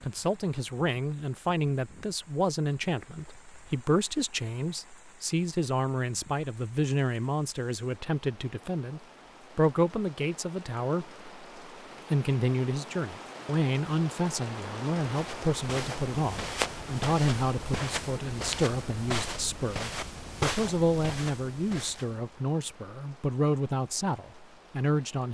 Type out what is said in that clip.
Consulting his ring and finding that this was an enchantment, he burst his chains, seized his armor in spite of the visionary monsters who attempted to defend it, broke open the gates of the tower, and continued his journey. Wayne unfastened the armor and helped Percival to put it on, and taught him how to put his foot in the stirrup and use the spur. For Percival had never used stirrup nor spur, but rode without saddle, and urged on